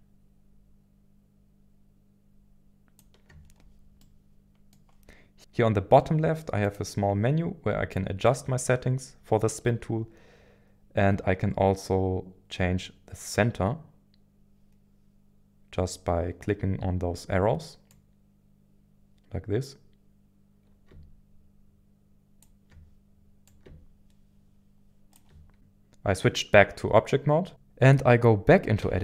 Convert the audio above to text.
Here on the bottom left, I have a small menu where I can adjust my settings for the spin tool, and I can also change the center just by clicking on those arrows like this. I switched back to object mode and I go back into